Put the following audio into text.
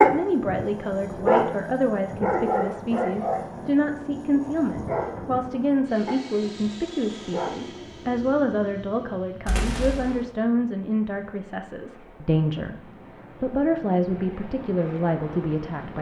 Many brightly colored, white, or otherwise conspicuous species do not seek concealment, whilst again some equally conspicuous species, as well as other dull-colored kinds, live under stones and in dark recesses. Danger. But butterflies would be particularly liable to be attacked by